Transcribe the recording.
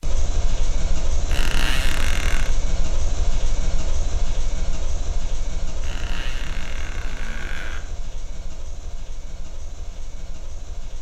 (no speech)